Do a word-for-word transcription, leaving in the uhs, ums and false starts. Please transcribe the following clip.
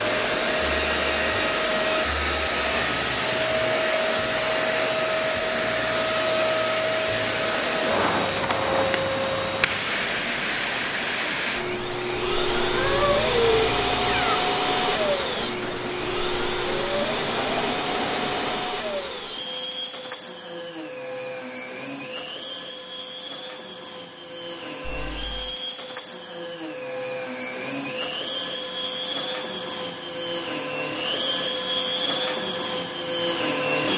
(no speech)